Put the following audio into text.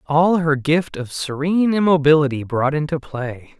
all her gift of serene immobility brought into play.